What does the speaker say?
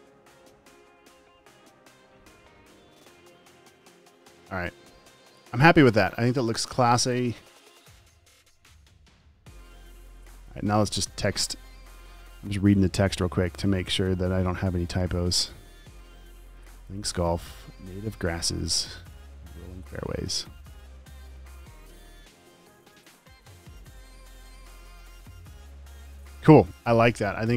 All right. I'm happy with that. I think that looks classy. All right, now let's just text. I'm just reading the text real quick to make sure that I don't have any typos. Links Golf, native grasses, rolling fairways. Cool. I like that. I think